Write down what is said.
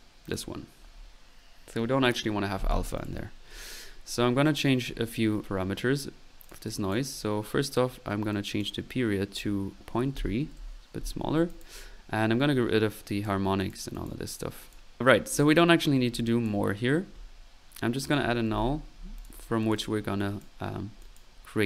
this one. So we don't actually want to have alpha in there. So I'm going to change a few parameters of this noise. So first off, I'm going to change the period to 0.3, a bit smaller, and I'm going to get rid of the harmonics and all of this stuff. Right, so we don't actually need to do more here. I'm just going to add a null from which we're going to create